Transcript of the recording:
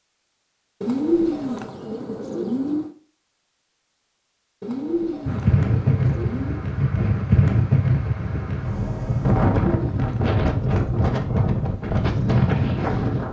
(no speech)